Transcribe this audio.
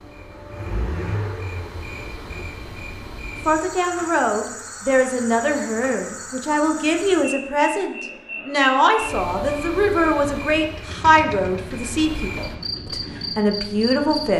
Farther down the road, there is another herd, which I will give you as a present. Now I saw that the river was a great high road for the sea people, and the beautiful fish